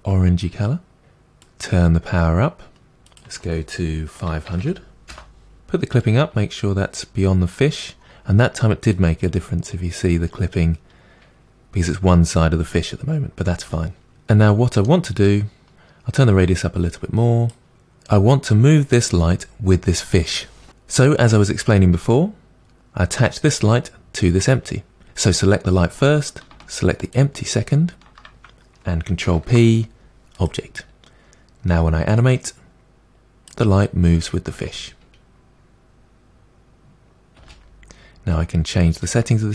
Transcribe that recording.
orangey colour. Turn the power up. Let's go to 500. Put the clipping up, make sure that's beyond the fish, and that time it did make a difference if you see the clipping, because it's one side of the fish at the moment, but that's fine. And now what I want to do, I'll turn the radius up a little bit more. I want to move this light with this fish. So as I was explaining before, I attach this light to this empty. So select the light first, select the empty second, and Control P, object. Now when I animate, the light moves with the fish. Now I can change the settings of